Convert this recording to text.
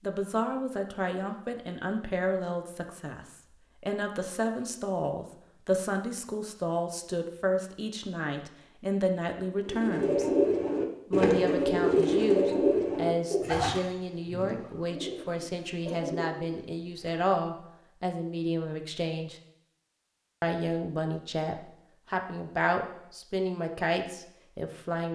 The bazaar was a triumphant and unparalleled success, and of the 7 stalls, the Sunday school stall stood first each night in the nightly returns. Money of account is used, as the shilling in New York, which for a century has not been in use at all as a medium of exchange. A young bunny chap, hopping about, spinning my kites, and flying